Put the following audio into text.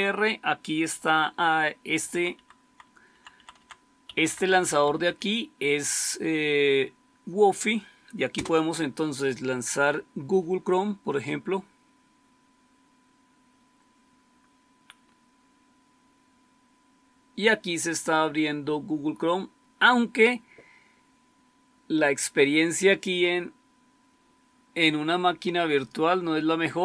Aquí está este lanzador de aquí es Wofi, y aquí podemos entonces lanzar Google Chrome, por ejemplo. Y aquí se está abriendo Google Chrome, aunque la experiencia aquí en una máquina virtual no es la mejor.